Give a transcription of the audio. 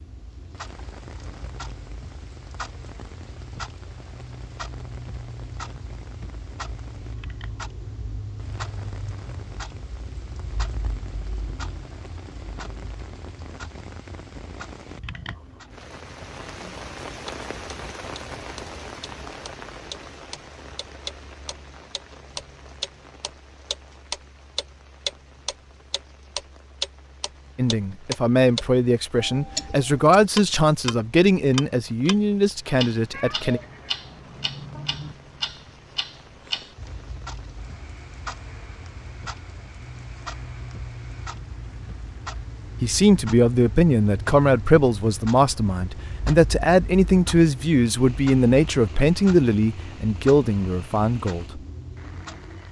If I may employ the expression, as regards his chances of getting in as a unionist candidate at Kennedy. He seemed to be of the opinion that Comrade Prebles was the mastermind, and that to add anything to his views would be in the nature of painting the lily and gilding the refined gold.